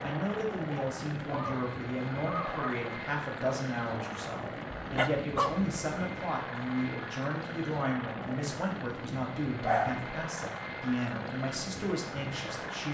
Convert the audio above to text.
I noted the wheel seemed to endure for the unknown period of half a dozen hours or so, and yet it was only 7 o'clock when we adjourned to the drawing room, and Miss Wentworth was not due until 7:30. Deanna, and my sister was anxious that she